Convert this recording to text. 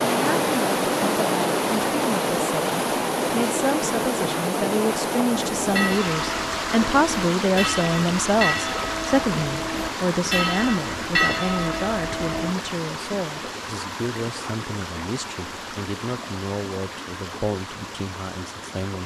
made some suppositions that we look strange to some readers, and possibly they are so in themselves. Secondly, or the same animal, without any regard to an immaterial soul. This girl was something of a mystery, and did not know what the bond between her and the flame